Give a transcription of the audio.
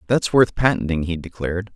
That's worth patenting, he declared.